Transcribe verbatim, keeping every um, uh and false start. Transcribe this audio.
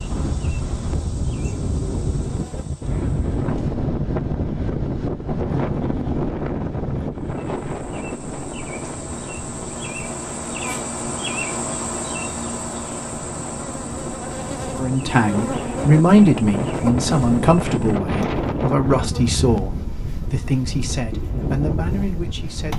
And tang reminded me, in some uncomfortable way, of a rusty saw. The things he said, and the manner in which he said